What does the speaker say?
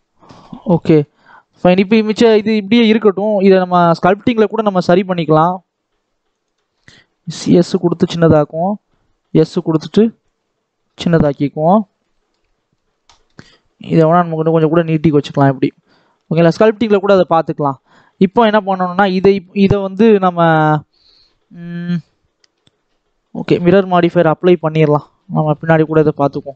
Okay fine. இப்போ மிச்சம் இது இப்படியே இருக்கட்டும். இதை நம்ம ஸ்கல்ப்டிங்கில் கூட நம்ம சரி பண்ணிக்கலாம். எஸ் கொடுத்து சின்னதாக்குவோம், எஸ் கொடுத்துட்டு சின்னதாக்கிக்குவோம். இதை வேணால் நம்ம கொஞ்சம் கூட நீட்டிக்கு வச்சுக்கலாம் இப்படி. ஓகேங்களா, ஸ்கல்ப்டிங்கில் கூட அதை பார்த்துக்கலாம். இப்போ என்ன பண்ணணும்னா இதை வந்து நம்ம ஓகே மிரர் மாடிஃபையர் அப்ளை பண்ணிடலாம். நம்ம பின்னாடி கூட இதை பார்த்துக்குவோம்.